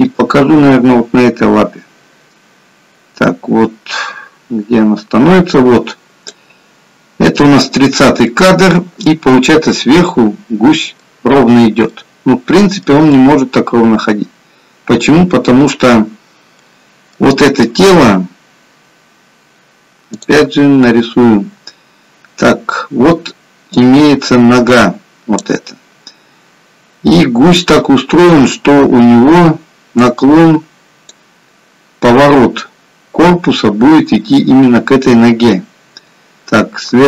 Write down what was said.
И покажу, наверное, вот на этой лапе. Так, вот, где она становится, вот. Это у нас 30-й кадр, и получается сверху гусь ровно идет. Ну, в принципе, он не может так ровно ходить. Почему? Потому что вот это тело, опять же нарисую. Так, вот имеется нога, вот это. И гусь так устроен, что у него наклон, поворот корпуса будет идти именно к этой ноге. Так,